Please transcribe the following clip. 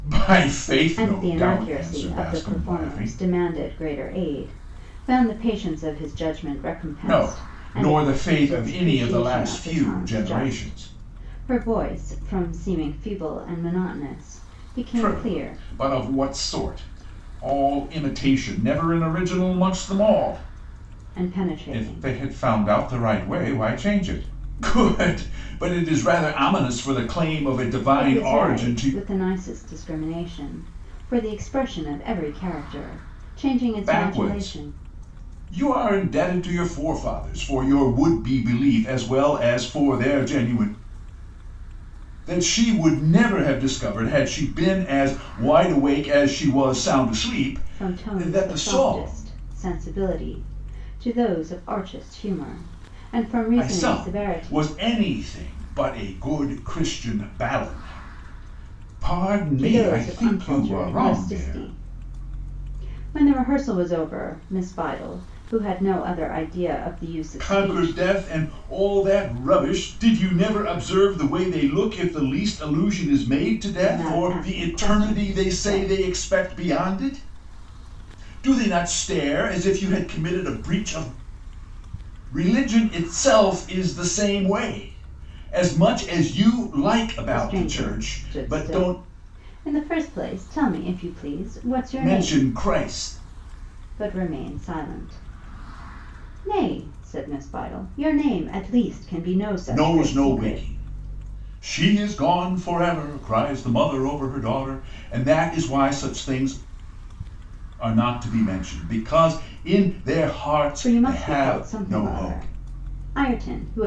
By faith, no doubt, the inaccuracy of the performers demanded greater aid, found the patience of his judgment recompensed. No, nor the faith of any of the last few generations. Her voice, from seeming feeble and monotonous, became clear. But of what sort? All imitation, never an original amongst them all. And penetrating. If they had found out the right way, why change it? Good, but it is rather ominous for the claim of a divine origin to... with the nicest discrimination, for the expression of every character, changing its modulation. You are indebted to your forefathers for your would-be belief as well as for their genuine... that she would never have discovered, had she been as wide awake as she was sound asleep, from tones that the softest sensibility to those of archest humor, and from reasoning severity was anything but a good Christian ballad. Pardon me, I think you are wrong there. When the rehearsal was over, Miss Bidle, who had no other idea of the use of conquer death and all that rubbish, did you never observe the way they look if the least allusion is made to death, or the eternity they say they expect beyond it? Do they not stare as if you had committed a breach of... Religion itself is the same way. As much as you like about the church, but don't... In the first place, tell me, if you please, what's your name? Mention Christ. But remain silent. Nay, said Miss Bidle, your name at least can be no such knows no waking. She is gone forever, cries the mother over her daughter, and that is why such things are not to be mentioned, because in their hearts they have no hope. Ireton, who